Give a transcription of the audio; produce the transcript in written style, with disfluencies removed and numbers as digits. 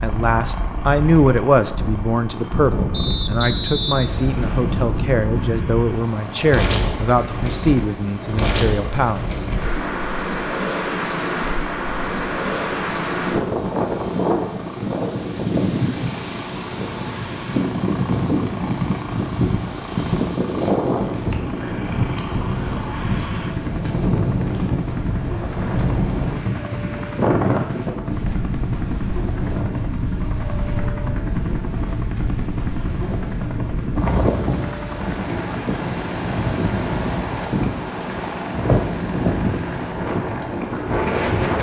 At last I knew what it was to be born to the purple, and I took my seat in a hotel carriage as though it were my chariot about to proceed with me to the imperial palace.